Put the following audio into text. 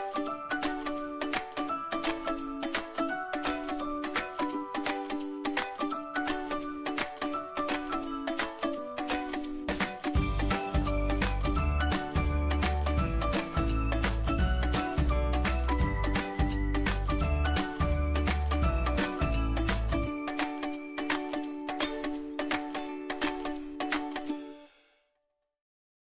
(no speech)